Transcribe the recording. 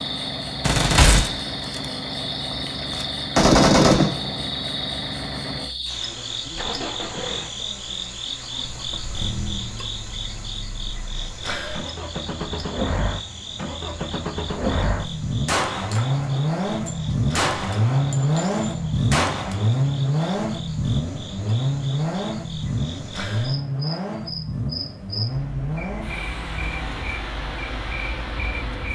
(no speech)